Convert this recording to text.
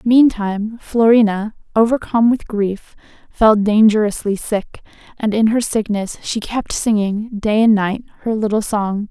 Meantime, Florina, overcome with grief, fell dangerously sick, and in her sickness she kept singing, day and night, her little song,